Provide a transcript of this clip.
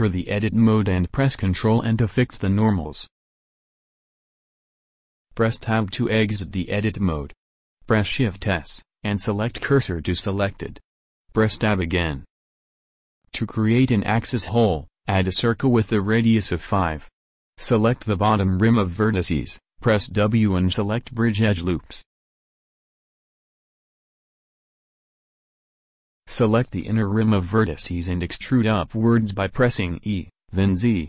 for the edit mode and press Ctrl N to fix the normals. Press Tab to exit the edit mode. Press Shift S, and select Cursor to Selected. Press Tab again. To create an axis hole, add a circle with a radius of 5. Select the bottom rim of vertices, press W and select Bridge Edge Loops. Select the inner rim of vertices and extrude upwards by pressing E, then Z.